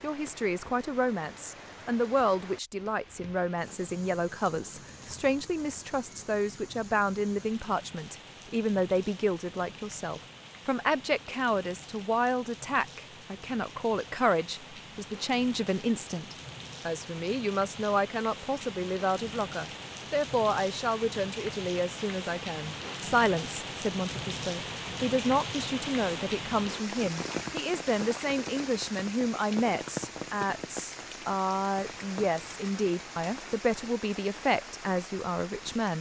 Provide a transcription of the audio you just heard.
Your history is quite a romance, and the world, which delights in romances in yellow covers, strangely mistrusts those which are bound in living parchment, even though they be gilded like yourself. From abject cowardice to wild attack, I cannot call it courage, was the change of an instant. As for me, you must know I cannot possibly live out of Lucca. Therefore I shall return to Italy as soon as I can. Silence, said Monte Cristo. He does not wish you to know that it comes from him. He is then the same Englishman whom I met at... yes, indeed. The better will be the effect, as you are a rich man.